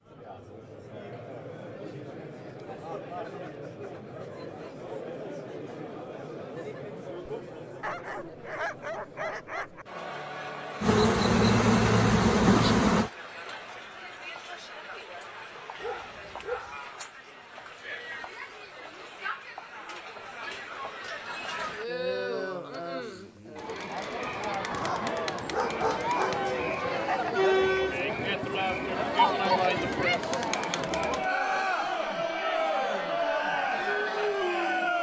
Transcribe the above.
(no speech)